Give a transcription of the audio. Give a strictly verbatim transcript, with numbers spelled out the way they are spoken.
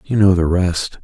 You know the rest.